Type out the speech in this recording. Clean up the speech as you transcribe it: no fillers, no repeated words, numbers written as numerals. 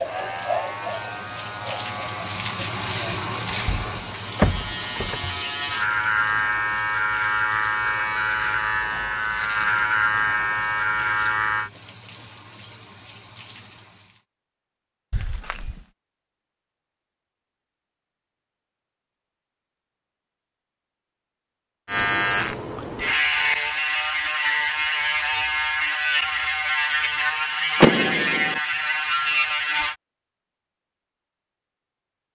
(no speech)